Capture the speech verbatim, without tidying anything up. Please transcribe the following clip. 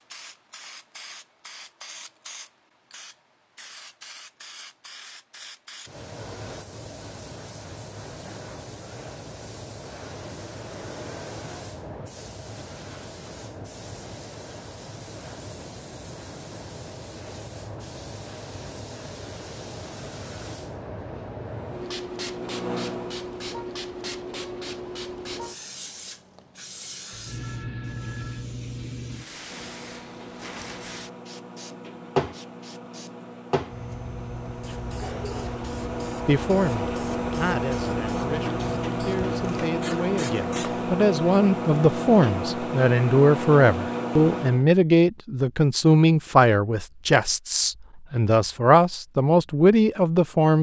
Before me, not as an apparition which appears and fades away again, but as one of the forms that endure forever, and mitigate the consuming fire with jests, and thus for us the most witty of the forms